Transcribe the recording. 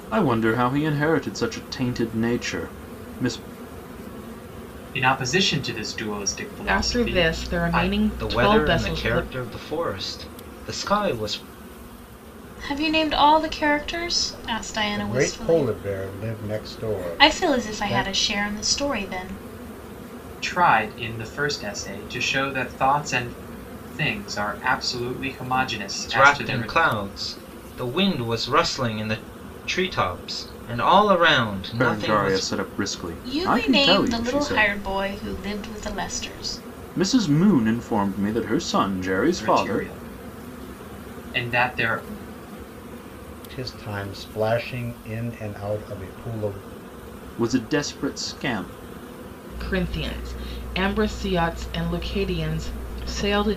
I wonder how he inherited such a tainted nature. In opposition to this dualistic philosophy... After this, the remaining 12 vessels... The weather and the character of the forest. The sky was... Have you named all the characters? Asked Diana wistfully. The great polar bear lived next door. I feel as if I had a share in the story then. Tried in the first essay to show that thoughts and things are absolutely homogeneous. Wrapped in clouds. The wind was rustling in the treetops, and all around nothing was... sat up briskly. You may name the little hired boy who lived with the Lesters. Mrs. Moon informed me that her son, Jerry's father... And that there... His time splashing in and out of a pool of... was a desperate scamp. Corinthians, Ambraciots, and Leucadians sailed